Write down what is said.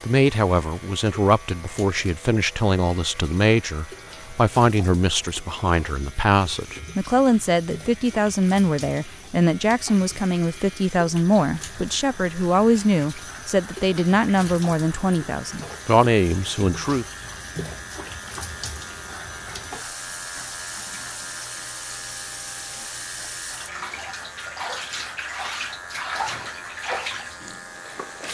The maid, however, was interrupted before she had finished telling all this to the Major by finding her mistress behind her in the passage. McClellan said that 50,000 men were there, and that Jackson was coming with 50,000 more, but Shepard, who always knew, said that they did not number more than 20,000. John Ames, who in truth